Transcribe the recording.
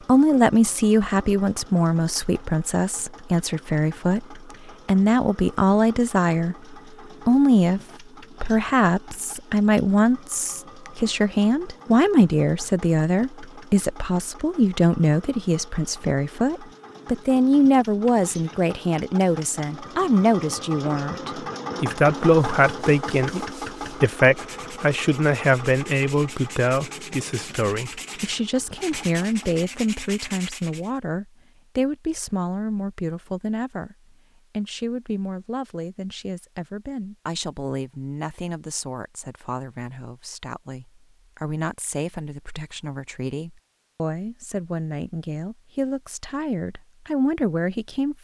"Only let me see you happy once more, most sweet princess," answered Fairyfoot, "and that will be all I desire. Only if, perhaps, I might once kiss your hand?" "Why, my dear," said the other, "is it possible you don't know that he is Prince Fairyfoot?" "But then you never was any great hand at noticing. I've noticed you weren't." If that blow had taken effect, I shouldn't have been able to tell this story. If she just came here and bathed them 3 times in the water, they would be smaller and more beautiful than ever, and she would be more lovely than she has ever been. "I shall believe nothing of the sort," said Father Van Hove stoutly. "Are we not safe under the protection of our treaty?" "Boy," said one nightingale, "he looks tired. I wonder where he came